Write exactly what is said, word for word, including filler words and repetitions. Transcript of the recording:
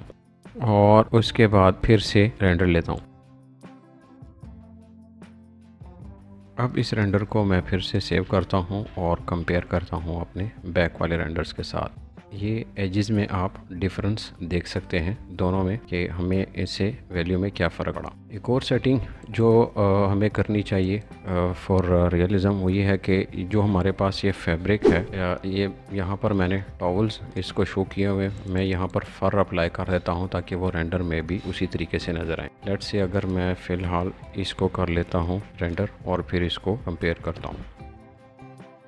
और उसके बाद फिर से रेंडर लेता हूँ। अब इस रेंडर को मैं फिर से सेव करता हूँ और कंपेयर करता हूँ अपने बैक वाले रेंडर्स के साथ। ये एजेस में आप डिफरेंस देख सकते हैं दोनों में कि हमें इससे वैल्यू में क्या फ़र्क पड़ा। एक और सेटिंग जो आ, हमें करनी चाहिए फॉर रियलिज़म वो ये है कि जो हमारे पास ये फैब्रिक है, ये यहाँ पर मैंने टॉवल्स इसको शो किए हुए, मैं यहाँ पर फर अप्लाई कर देता हूँ ताकि वो रेंडर में भी उसी तरीके से नज़र आए। लेट्स से अगर मैं फ़िलहाल इसको कर लेता हूँ रेंडर और फिर इसको कंपेयर करता हूँ।